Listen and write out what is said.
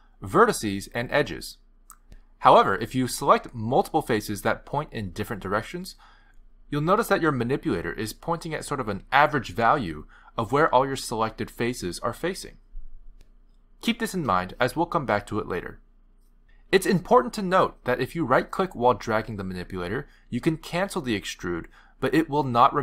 vertices and edges. However, if you select multiple faces that point in different directions, you'll notice that your manipulator is pointing at sort of an average value of where all your selected faces are facing. Keep this in mind as we'll come back to it later. It's important to note that if you right-click while dragging the manipulator, you can cancel the extrude, but it will not